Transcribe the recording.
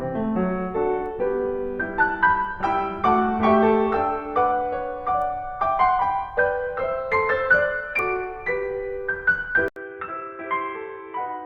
(no speech)